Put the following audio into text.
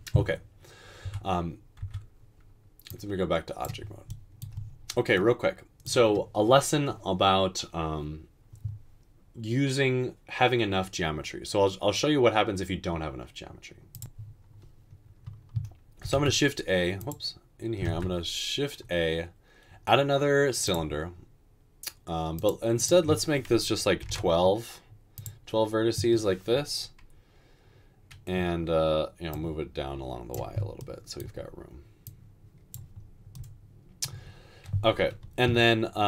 Okay. Let me go back to object mode. Okay, real quick. So a lesson about having enough geometry. So I'll show you what happens if you don't have enough geometry. So I'm going to shift A, whoops, in here. I'm going to shift A, add another cylinder. But instead, let's make this just like 12 vertices like this. And, you know, move it down along the Y a little bit so we've got room. Okay, and then